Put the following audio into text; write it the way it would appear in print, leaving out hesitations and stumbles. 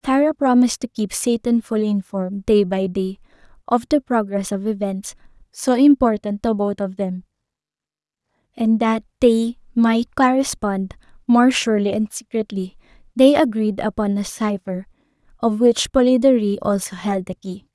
Tara promised to keep Satan fully informed day by day of the progress of events so important to both of them, and that they might correspond more surely and secretly. They agreed upon a cipher, of which Polidori also held the key.